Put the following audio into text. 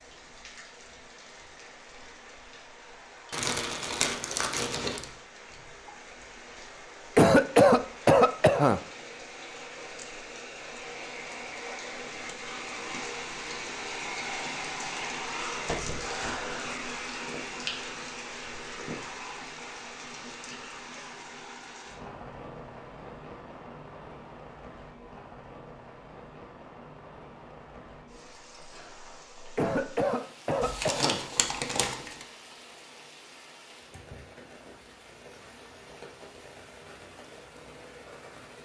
(no speech)